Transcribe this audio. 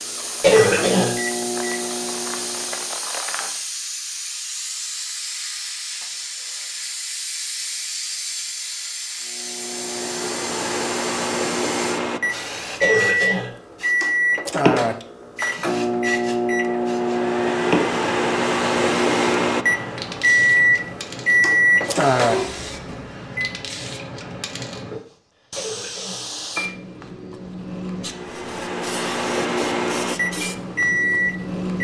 (no speech)